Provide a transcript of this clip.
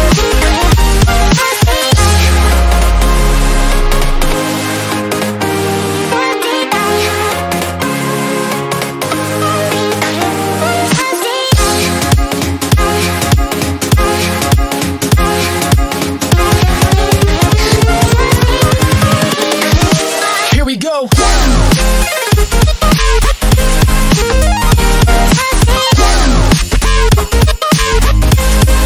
(no speech)